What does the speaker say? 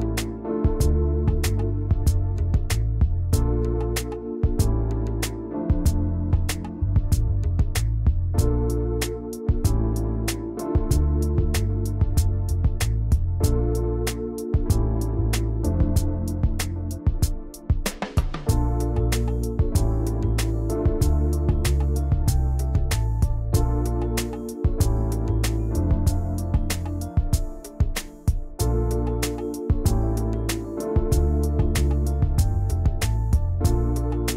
(no speech)